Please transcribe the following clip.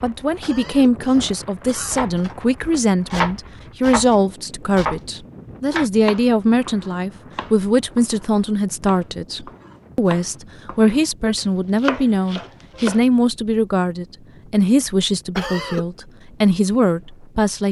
But when he became conscious of this sudden, quick resentment, he resolved to curb it. That was the idea of merchant life with which Mr. Thornton had started. In the West, where his person would never be known, his name was to be regarded, and his wishes to be fulfilled, and his word pass like